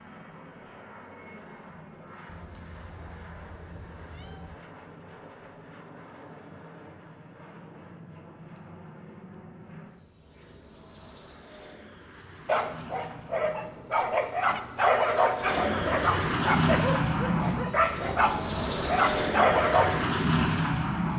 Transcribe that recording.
(no speech)